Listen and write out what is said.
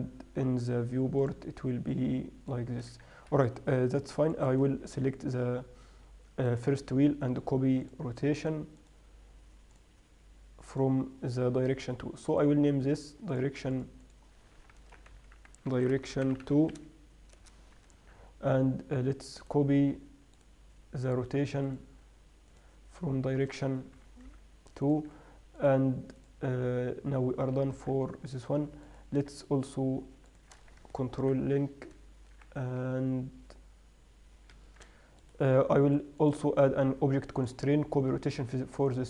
in the viewport it will be like this. Alright, that's fine. I will select the first wheel and copy rotation from the direction 2. So I will name this direction 2, and let's copy the rotation from direction 2, and now we are done for this one. Let's also control link, and I will also add an object constraint, copy rotation for the